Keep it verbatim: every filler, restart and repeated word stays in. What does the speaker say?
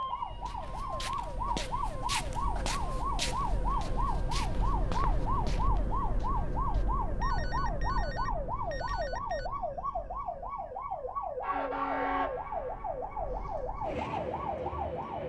(no speech)